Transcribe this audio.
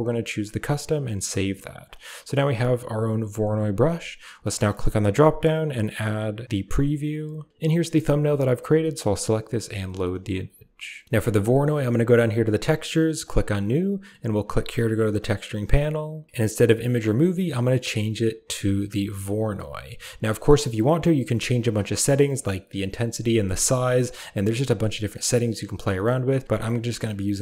We're going to choose the custom and save that. So now we have our own Voronoi brush. Let's now click on the drop down and add the preview. And here's the thumbnail that I've created. So I'll select this and load the image. Now for the Voronoi, I'm going to go down here to the textures, click on new, and we'll click here to go to the texturing panel. And instead of image or movie, I'm going to change it to the Voronoi. Now, of course, if you want to, you can change a bunch of settings like the intensity and the size, and there's just a bunch of different settings you can play around with, but I'm just going to be using